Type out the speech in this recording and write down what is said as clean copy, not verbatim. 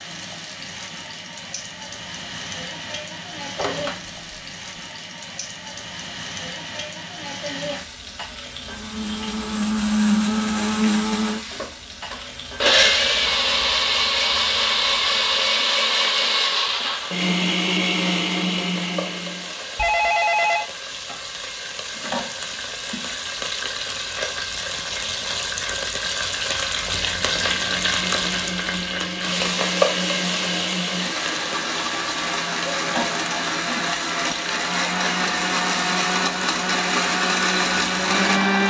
(no speech)